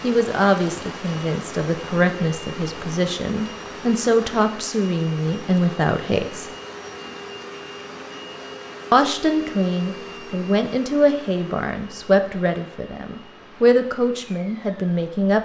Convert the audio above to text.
He was obviously convinced of the correctness of his position, and so talked serenely and without haste. Washed and clean, they went into a hay barn swept ready for them, where the coachman had been making up